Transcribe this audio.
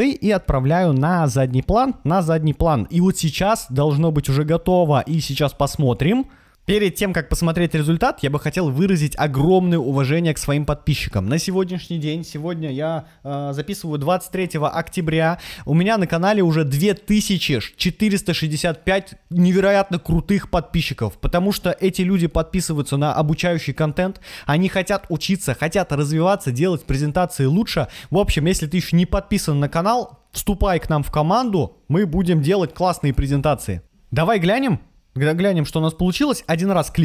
и отправляю на задний план, И вот сейчас должно быть уже готово, и сейчас посмотрим. Перед тем, как посмотреть результат, я бы хотел выразить огромное уважение к своим подписчикам. На сегодняшний день, сегодня я записываю 23 октября, у меня на канале уже 2465 невероятно крутых подписчиков, потому что эти люди подписываются на обучающий контент, они хотят учиться, хотят развиваться, делать презентации лучше. В общем, если ты еще не подписан на канал, вступай к нам в команду, мы будем делать классные презентации. Давай глянем, что у нас получилось. Один раз клик.